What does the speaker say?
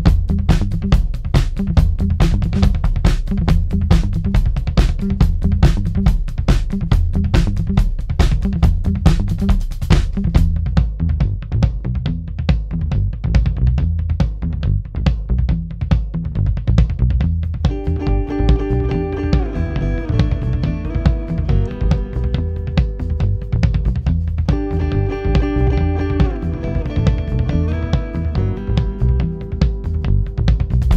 (no speech)